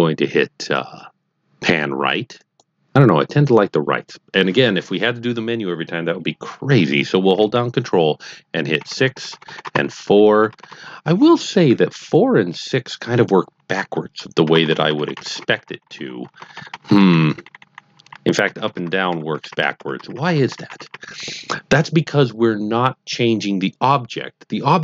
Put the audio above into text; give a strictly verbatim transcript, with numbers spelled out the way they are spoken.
going to hit uh, pan right. I don't know, I tend to like the right. And again, if we had to do the menu every time, that would be crazy. So we'll hold down Control and hit six and four. I will say that four and six kind of work backwards the way that I would expect it to. Hmm. In fact, up and down works backwards. Why is that? That's because we're not changing the object. The object